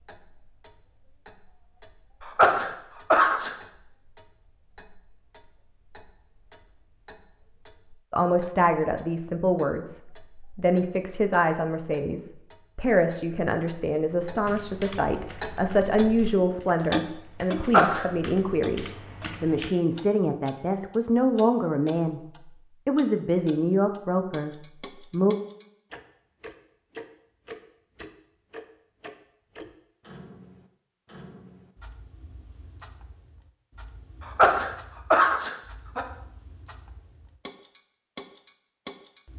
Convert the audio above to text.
Almost staggered at these simple words. Then he fixed his eyes on Mercedes. Paris, you can understand, is astonished at the sight of such unusual splendor, and the police have made inquiries. The machine sitting at that desk was no longer a man. It was a busy New York broker.